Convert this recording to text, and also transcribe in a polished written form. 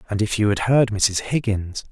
and if you had heard Mrs. Higgins,